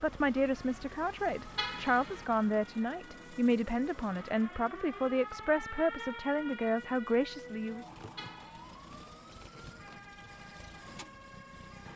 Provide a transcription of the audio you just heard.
But, my dearest Mr. Cartwright, Charles has gone there to-night, you may depend upon it, and probably for the express purpose of telling the girls how graciously you